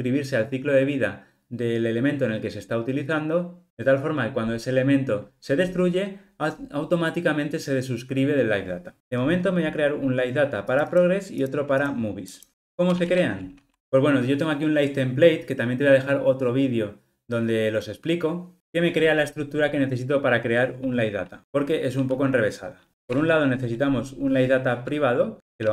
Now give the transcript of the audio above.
suscribirse al ciclo de vida del elemento en el que se está utilizando, de tal forma que cuando ese elemento se destruye, automáticamente se desuscribe del live data. De momento me voy a crear un live data para Progress y otro para Movies. ¿Cómo se crean? Pues bueno, yo tengo aquí un live template, que también te voy a dejar otro vídeo donde los explico, que me crea la estructura que necesito para crear un live data, porque es un poco enrevesada. Por un lado necesitamos un live data privado, que lo